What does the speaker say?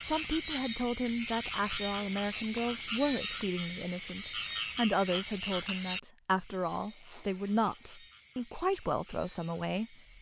Some people had told him that, after all, American girls were exceedingly innocent, and others had told him that, after all, they were not. He'd quite well throw some away.